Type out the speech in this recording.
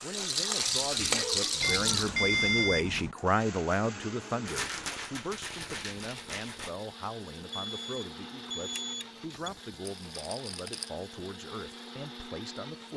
When Azena saw the Eclipse bearing her plaything away, she cried aloud to the thunder, who burst from Pegāna and fell howling upon the throat of the Eclipse, who dropped the golden ball and let it fall towards earth, and placed on the floor